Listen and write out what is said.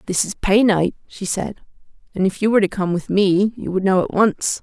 "This is pay night," she said, "and if you were to come with me, you would know at once."